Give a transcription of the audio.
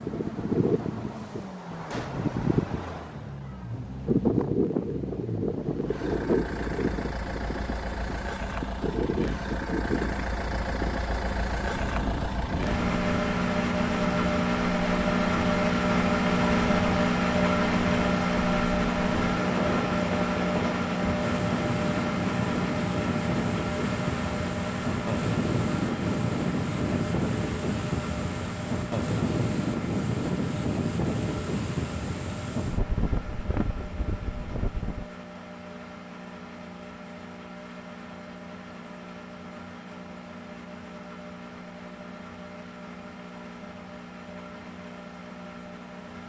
(no speech)